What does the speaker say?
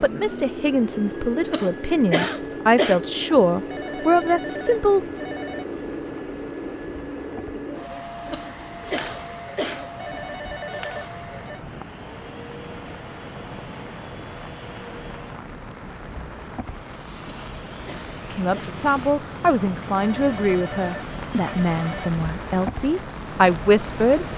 But Mr. Higginson's political opinions, I felt sure, were of that simple... came up to sample, I was inclined to agree with her. That man somewhere, Elsie? I whispered.